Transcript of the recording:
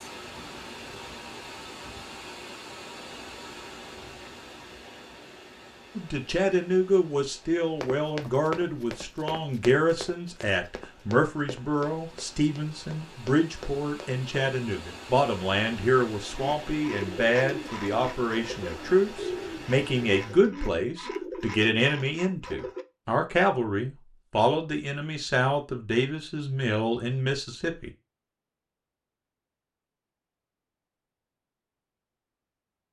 Chattanooga was still well guarded with strong garrisons at Murfreesboro, Stevenson, Bridgeport, and Chattanooga. Bottom land here was swampy and bad for the operation of troops, making a good place to get an enemy into. Our cavalry followed the enemy south of Davis's Mill in Mississippi.